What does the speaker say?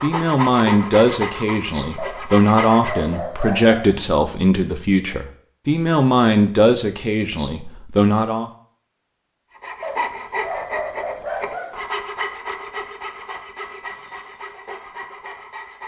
female mind does occasionally, though not often, project itself into the future. Female mind does occasionally, though not often.